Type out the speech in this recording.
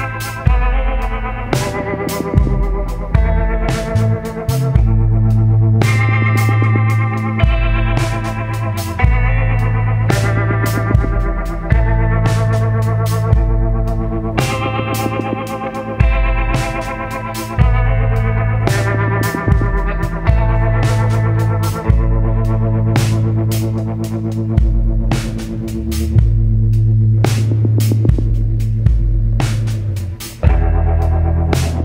(no speech)